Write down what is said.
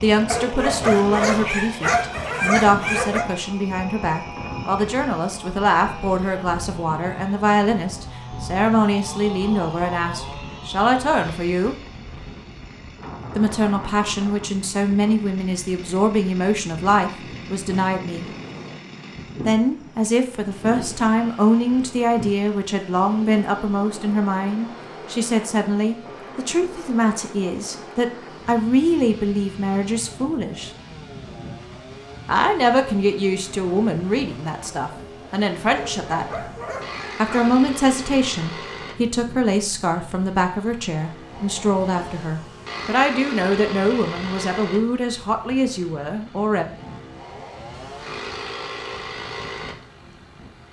The youngster put a stool under her pretty feet, and the doctor set a cushion behind her back, while the journalist, with a laugh, poured her a glass of water, and the violinist ceremoniously leaned over and asked, "Shall I turn for you?" The maternal passion, which in so many women is the absorbing emotion of life, was denied me. Then, as if for the first time owning to the idea which had long been uppermost in her mind, she said suddenly, "The truth of the matter is that I really believe marriage is foolish." "I never can get used to a woman reading that stuff, and in French at that." After a moment's hesitation, he took her lace scarf from the back of her chair and strolled after her. "But I do know that no woman was ever wooed as hotly as you were, or ever."